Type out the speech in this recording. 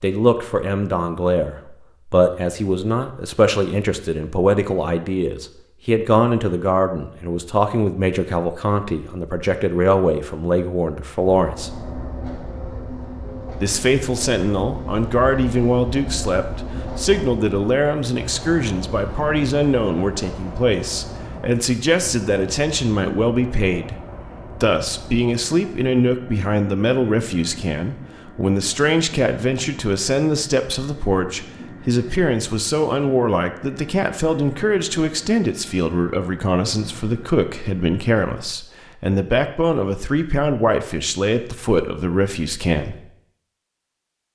They looked for M. Danglars, but as he was not especially interested in poetical ideas, he had gone into the garden and was talking with Major Cavalcanti on the projected railway from Leghorn to Florence. This faithful sentinel, on guard even while Duke slept, signaled that alarums and excursions by parties unknown were taking place, and suggested that attention might well be paid. Thus, being asleep in a nook behind the metal refuse can, when the strange cat ventured to ascend the steps of the porch, his appearance was so unwarlike that the cat felt encouraged to extend its field of reconnaissance, for the cook had been careless, and the backbone of a 3-pound whitefish lay at the foot of the refuse can.